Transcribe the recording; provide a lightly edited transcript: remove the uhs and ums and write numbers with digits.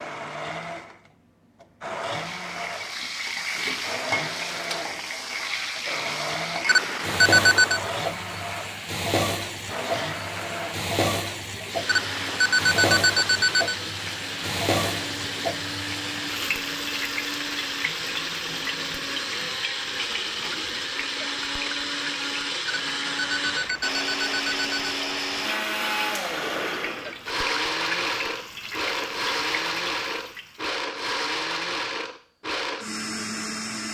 (no speech)